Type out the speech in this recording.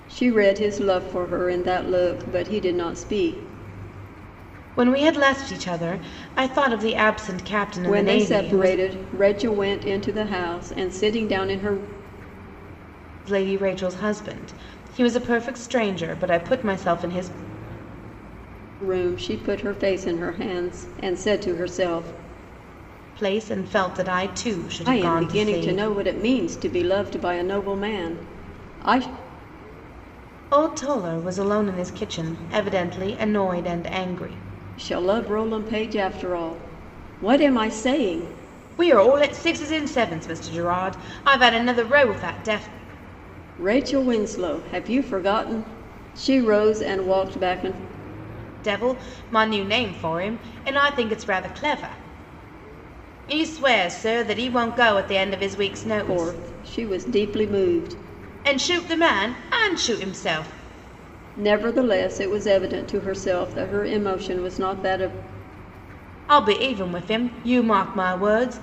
She read his love for her in that look, but he did not speak. When we had left each other, I thought of the absent captain of the Navy. When they separated, Rachel went into the house, and sitting down in her Lady Rachel's husband. He was a perfect stranger, but I put myself in his room. She put her face in her hands and said to herself, place, and felt that I too should have gone to sea. I am beginning to know what it means to be loved by a noble man. Old Toller was alone in his kitchen, evidently annoyed and angry. Shall love Roland Page after all. What am I saying? We are all at 6s and 7s, Mr. Gerard. I've had another row with that deaf... Rachel Winslow, have you forgotten? She rose and walked back and... Devil, my new name for him, and I think it's rather clever. He swears, sir, that he won't go at the end of his week's notice. Forth, she was deeply moved. And shoot the man, and shoot himself. Nevertheless, it was evident to herself that her emotion was not that of... I'll be even with him, you mark my words.